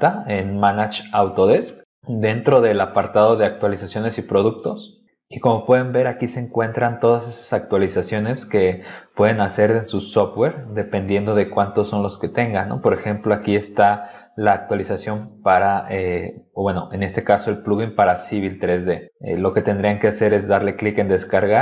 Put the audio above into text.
en Manage Autodesk dentro del apartado de actualizaciones y productos. Y como pueden ver, aquí se encuentran todas esas actualizaciones que pueden hacer en su software dependiendo de cuántos son los que tengan, ¿no? Por ejemplo, aquí está la actualización para, en este caso el plugin para Civil 3D. Lo que tendrían que hacer es darle clic en descargar